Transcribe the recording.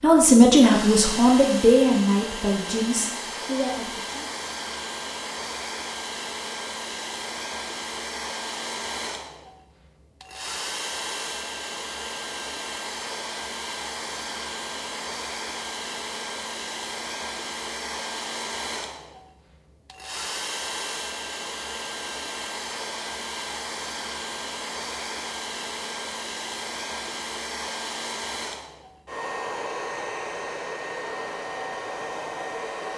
Now the cemetery was haunted day and night by jinns who were